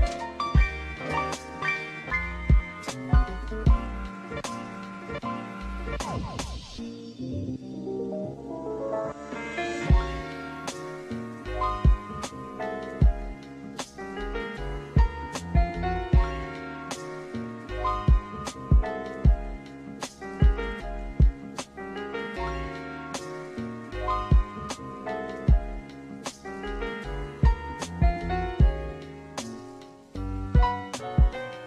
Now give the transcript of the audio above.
(no speech)